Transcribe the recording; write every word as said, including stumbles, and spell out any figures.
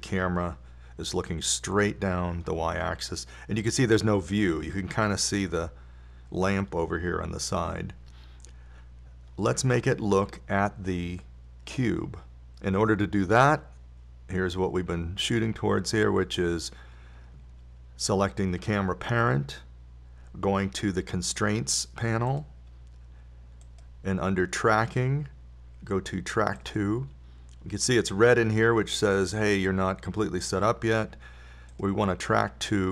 camera is looking straight down the y-axis, and you can see there's no view. You can kind of see the lamp over here on the side. Let's make it look at the cube. In order to do that, here's what we've been shooting towards here, which is selecting the camera parent, going to the constraints panel, and under tracking, go to track two. You can see it's red in here, which says, hey, you're not completely set up yet. We want to track to